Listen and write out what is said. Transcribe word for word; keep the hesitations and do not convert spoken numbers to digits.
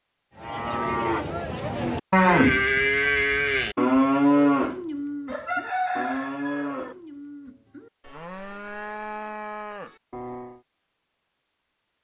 (no speech)